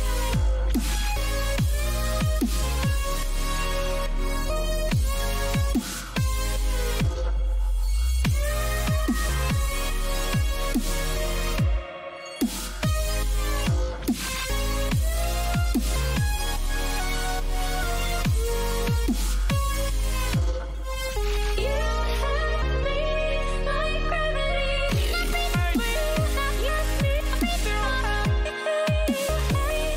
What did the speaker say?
(no speech)